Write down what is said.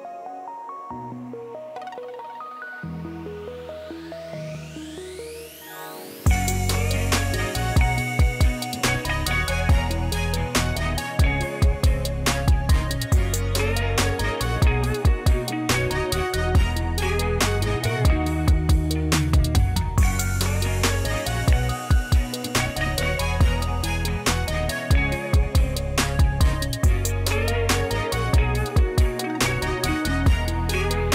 (no speech)